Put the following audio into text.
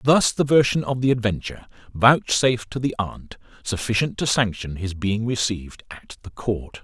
Thus the version of the adventure vouchsafed to the aunt, sufficient to sanction his being received at the court.